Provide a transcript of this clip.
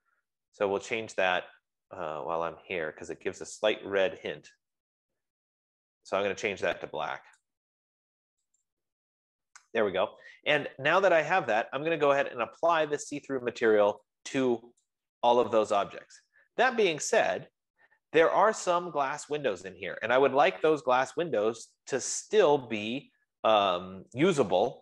So we'll change that while I'm here because it gives a slight red hint. So I'm going to change that to black. There we go. And now that I have that, I'm going to go ahead and apply the see-through material to all of those objects. That being said, there are some glass windows in here, and I would like those glass windows to still be usable